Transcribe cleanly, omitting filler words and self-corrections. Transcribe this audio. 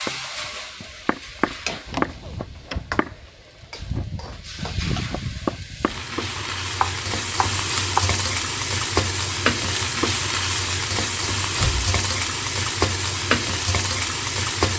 (no speech)